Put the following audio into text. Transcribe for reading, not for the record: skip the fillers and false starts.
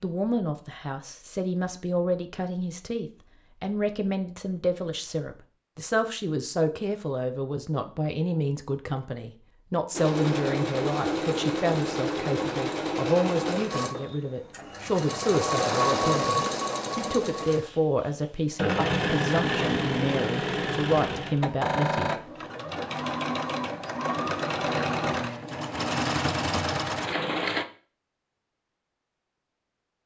The woman of the house said he must be already cutting his teeth, and recommended some devilish syrup. The self she was so careful over was not by any means good company. Not seldom during her life had she found herself capable of almost anything to get rid of it, short of suicide or repentance. She took it therefore as a piece of utter presumption in Mary to write to him about Letty.